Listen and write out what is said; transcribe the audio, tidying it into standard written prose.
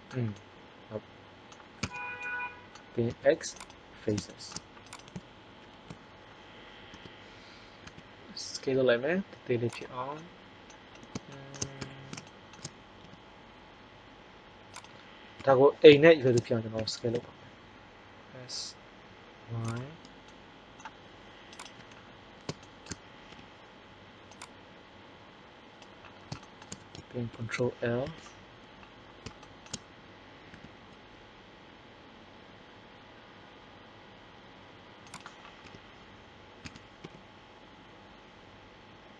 ครับเป็น X faces scale element delete onဒါကို A နဲ့ equal to ဖြစ်အောင်ကျွန်တော် scale လုပ်ပါမယ် S Y then control L